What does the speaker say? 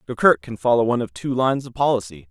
Gokurt can follow one of two lines of policy.